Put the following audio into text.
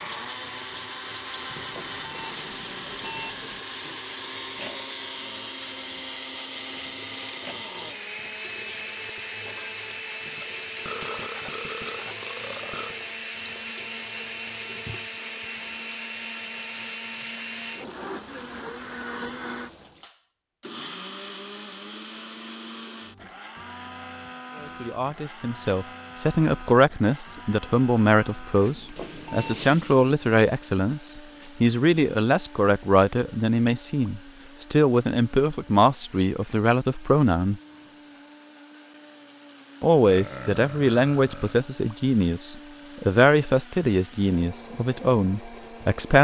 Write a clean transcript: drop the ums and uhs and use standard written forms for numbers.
To the artist himself, setting up correctness, that humble merit of prose, as the central literary excellence, he is really a less correct writer than he may seem, still with an imperfect mastery of the relative pronoun. Always that every language possesses a genius, a very fastidious genius, of its own,